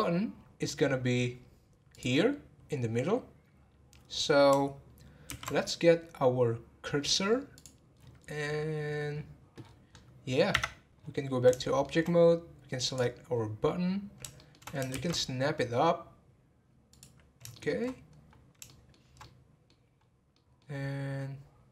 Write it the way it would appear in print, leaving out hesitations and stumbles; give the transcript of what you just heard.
button is going to be here in the middle. So let's get our cursor, and yeah, we can go back to object mode. We can select our button and we can snap it up. Okay. And